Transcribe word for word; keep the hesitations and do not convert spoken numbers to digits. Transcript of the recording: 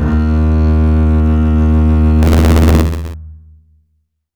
(no speech)